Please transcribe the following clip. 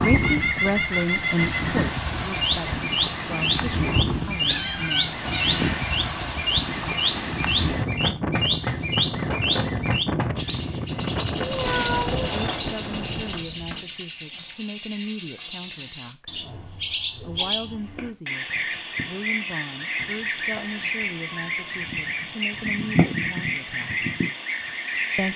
Racist wrestling and courts look better while Kitchener's to make an immediate counterattack. A wild enthusiast, William Vaughan, urged Governor Shirley of Massachusetts to make an immediate counterattack.